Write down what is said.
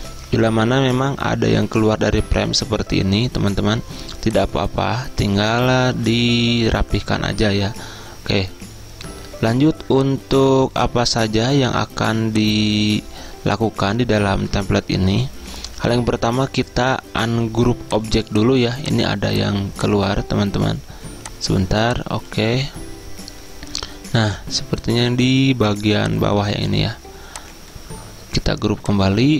Bila mana memang ada yang keluar dari frame seperti ini teman-teman, tidak apa-apa, tinggal dirapihkan aja ya. Oke, lanjut untuk apa saja yang akan dilakukan di dalam template ini. Hal yang pertama, kita ungroup objek dulu ya. Ini ada yang keluar teman-teman, sebentar. Oke, nah sepertinya di bagian bawah yang ini ya, kita grup kembali.